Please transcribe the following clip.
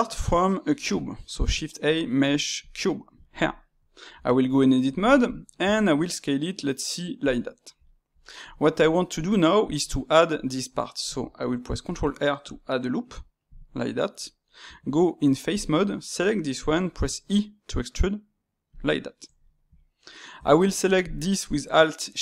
start from a cube. So Shift A, Mesh, Cube, here. I will go in edit mode, and I will scale it, let's see, like that. What I want to do now is to add this part. So I will press Ctrl R to add a loop, like that. Go in face mode, select this one, press E to extrude, like that. I will select this with Alt